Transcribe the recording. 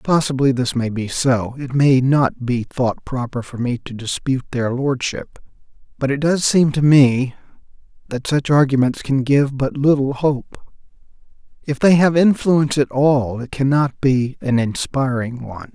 Possibly this may be so. It may not be thought proper for me to dispute their lordship. But it does seem to me that such arguments can give but little hope. If they have influence at all, it cannot be an inspiring one.